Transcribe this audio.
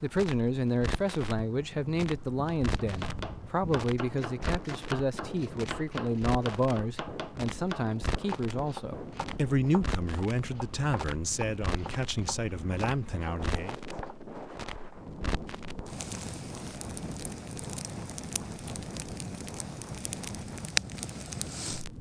The prisoners, in their expressive language, have named it the Lion's Den, probably because the captives possess teeth which frequently gnaw the bars, and sometimes the keepers also. Every newcomer who entered the tavern said, on catching sight of Madame Thénardier,